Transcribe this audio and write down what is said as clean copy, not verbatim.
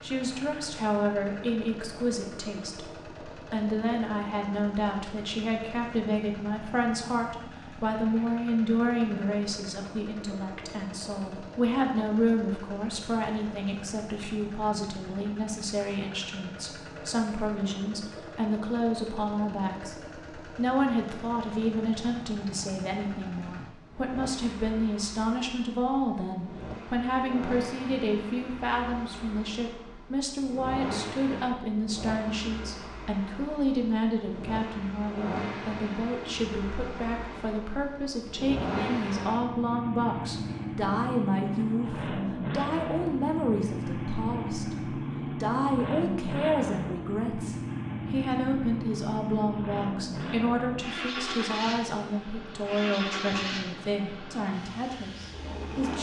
She was dressed, however, in exquisite taste, and then I had no doubt that she had captivated my friend's heart by the more enduring graces of the intellect and soul. We had no room, of course, for anything except a few positively necessary instruments, some provisions, and the clothes upon our backs. No one had thought of even attempting to save anything more. What must have been the astonishment of all, then, when, having proceeded a few fathoms from the ship, Mr. Wyatt stood up in the stern sheets and coolly demanded of Captain Harvey that the boat should be put back for the purpose of taking in his oblong box. Die, my youth, die all memories of the past, die all cares and regrets. He had opened his oblong box in order to feast his eyes on the pictorial treasure within. His